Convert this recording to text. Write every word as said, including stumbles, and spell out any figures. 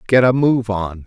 Get a move on.